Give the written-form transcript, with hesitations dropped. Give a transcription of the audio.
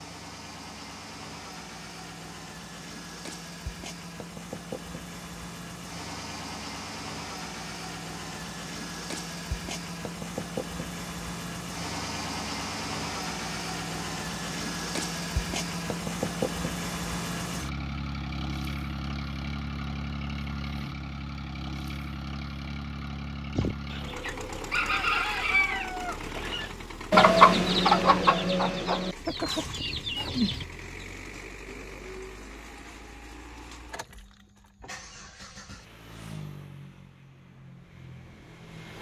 (no speech)